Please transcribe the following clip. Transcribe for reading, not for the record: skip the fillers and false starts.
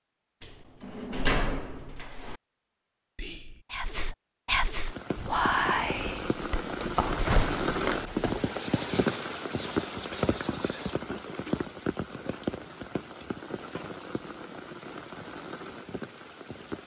(no speech)